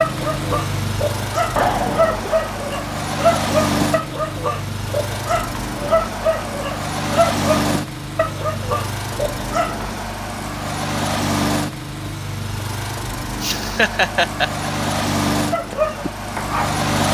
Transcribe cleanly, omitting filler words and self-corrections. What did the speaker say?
(no speech)